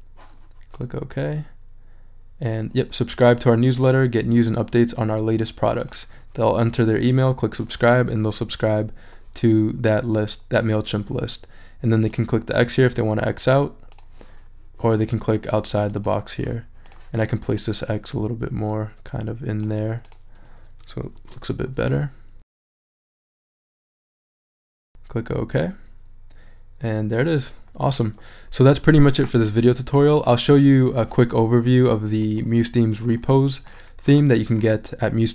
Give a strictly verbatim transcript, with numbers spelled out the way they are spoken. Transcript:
Click OK. And yep, subscribe to our newsletter, get news and updates on our latest products. They'll enter their email, click subscribe, and they'll subscribe to that list, that MailChimp list. And then they can click the X here if they want to X out, or they can click outside the box here. And I can place this X a little bit more kind of in there, so it looks a bit better. Click OK. And there it is. Awesome. So that's pretty much it for this video tutorial. I'll show you a quick overview of the MuseThemes repos theme that you can get at Muse